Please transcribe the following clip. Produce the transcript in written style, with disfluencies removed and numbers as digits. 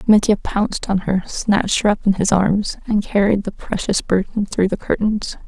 Mitya pounced on her, snatched her up in his arms, and carried the precious burden through the curtains.